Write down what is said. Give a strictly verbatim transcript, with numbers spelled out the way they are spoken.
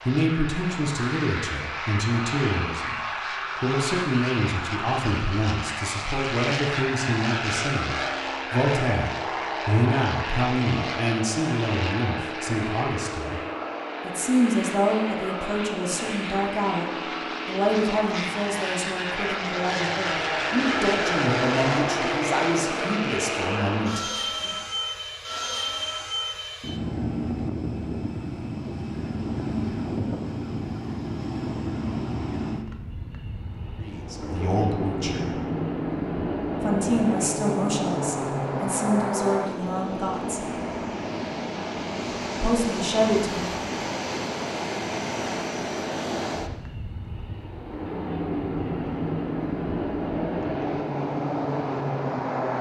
He made pretensions to literature and to materialism. There were certain names which he often pronounced to support whatever things he might be saying. Voltaire, Renard, Paulin, and singularly enough, Saint Augustine. It seems as though, at the approach of a certain dark hour, the light of heaven fills those who are quitting the light of earth. You don't know among the trees I was heedless for a moment. The old orchard. Fantine was still motionless and seemed absorbed in her own thoughts. Postman shouted to her.